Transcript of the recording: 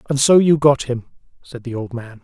"And so you got him," said the old man.